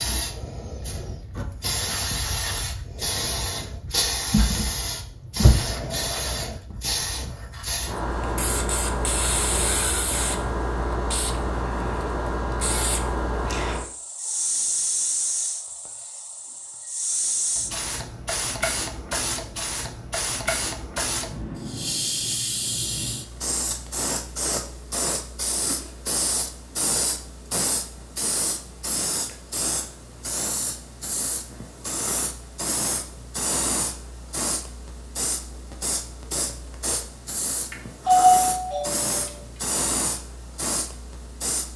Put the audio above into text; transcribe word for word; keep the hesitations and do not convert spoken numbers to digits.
(no speech)